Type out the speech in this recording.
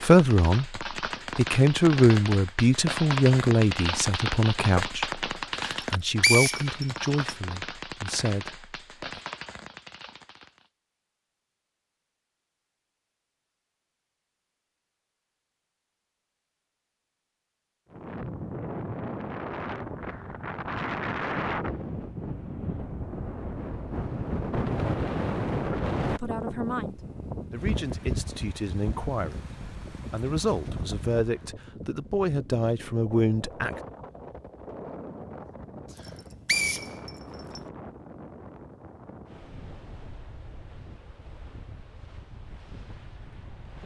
Further on, he came to a room where a beautiful young lady sat upon a couch, and she welcomed him joyfully and said, put out of her mind. The regent instituted an inquiry, and the result was a verdict that the boy had died from a wound